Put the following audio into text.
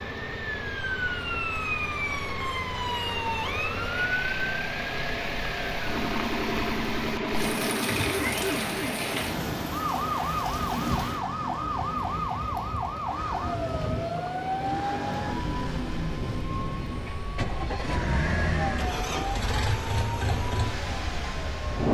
(no speech)